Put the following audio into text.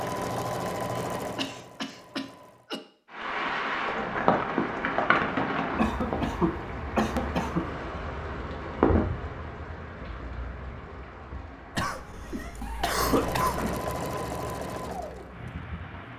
(no speech)